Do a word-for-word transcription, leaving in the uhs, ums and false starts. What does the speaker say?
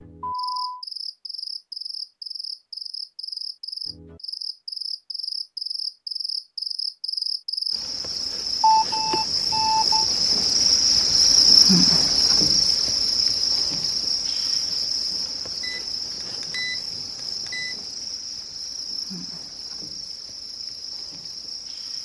Hmm. Hmm.